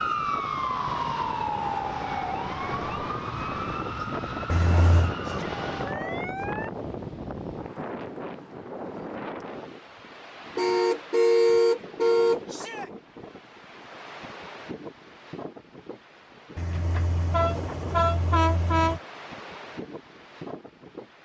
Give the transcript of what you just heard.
(no speech)